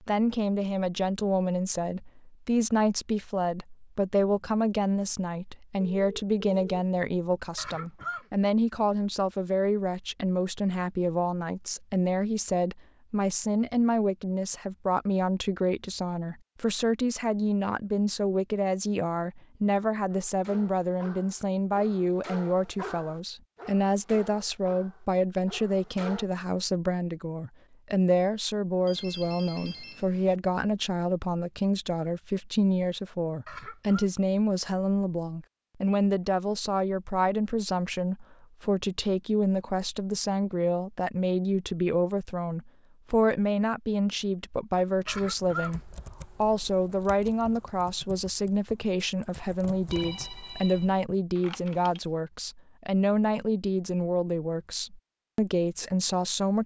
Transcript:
Then came to him a gentlewoman and said: "These knights be fled, but they will come again this night, and here to begin again their evil custom." And then he called himself a very wretch and most unhappy of all knights, and there he said: "My sin and my wickedness have brought me unto great dishonour. For certes had ye not been so wicked as ye are, never had the 7 brethren been slain by you and your 2 fellows." And as they thus rode, by adventure they came to the house of Brandegore, and there Sir Bors was well known, for he had gotten a child upon the king's daughter 15 years afore, and his name was Helin le Blanc. And when the devil saw your pride and presumption for to take you in the quest of the Sangreal, that made you to be overthrown, for it may not be achieved but by virtuous living. Also the writing on the cross was a signification of heavenly deeds, and of knightly deeds in God's works, and no knightly deeds in worldly works. The gates, and saw so much